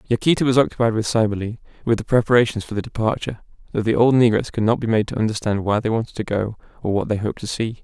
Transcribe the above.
Yaquita was occupied with Cybele, with the preparations for the departure, though the old negress could not be made to understand why they wanted to go or what they hoped to see.